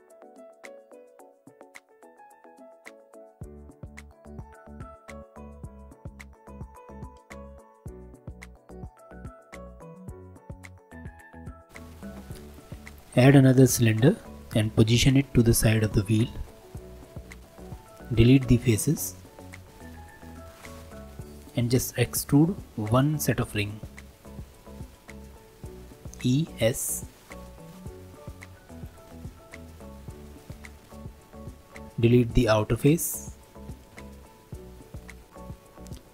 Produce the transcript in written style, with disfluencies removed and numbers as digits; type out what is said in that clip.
Add another cylinder and position it to the side of the wheel. Delete the faces and just extrude one set of ring. ES. Delete the outer face.